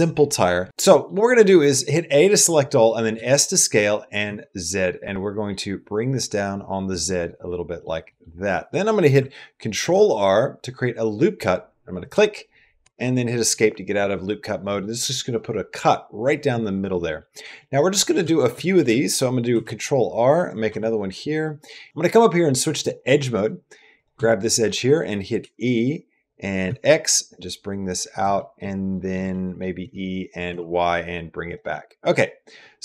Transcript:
simple tire. So what we're going to do is hit A to select all, and then S to scale, and Z. And we're going to bring this down on the Z a little bit like that. Then I'm going to hit Control R to create a loop cut. I'm going to click and then hit escape to get out of loop cut mode. And this is just going to put a cut right down the middle there. Now we're just going to do a few of these. So I'm going to do Control R, make another one here. I'm going to come up here and switch to edge mode. Grab this edge here and hit E and X, just bring this out, and then maybe E and Y and bring it back. Okay,